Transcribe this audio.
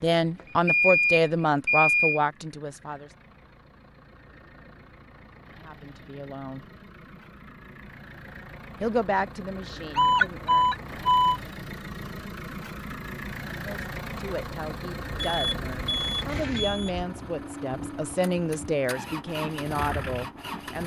Then, on the 4th day of the month, Roscoe walked into his father's house. He happened to be alone. He'll go back to the machine. He couldn't learn. Let's do it how he does learn. Some of the young man's footsteps ascending the stairs became inaudible, and